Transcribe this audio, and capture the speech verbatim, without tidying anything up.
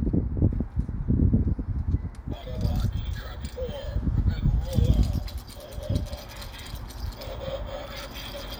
(no speech)